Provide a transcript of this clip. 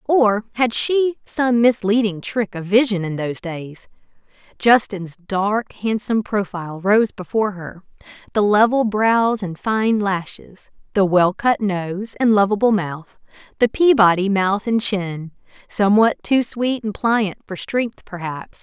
Or had she some misleading trick of vision in those days? Justin's dark, handsome profile rose before her. The level brows and fine lashes, the well-cut nose and lovable mouth, the Peabody mouth and chin, somewhat too sweet and pliant for strength perhaps,